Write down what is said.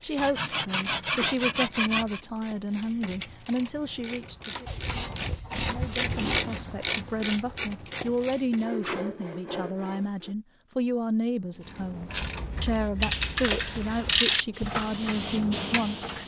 She hoped so, for she was getting rather tired and hungry, and until she reached the no definite prospect of bread and butter. You already know something of each other, I imagine, for you are neighbours at home. Share of that spirit without which she could hardly have been at once